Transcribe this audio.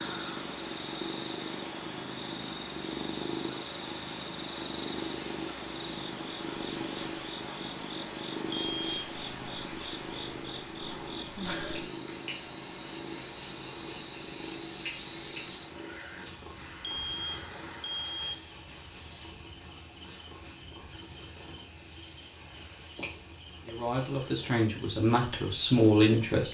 The arrival of the stranger was a matter of small interest.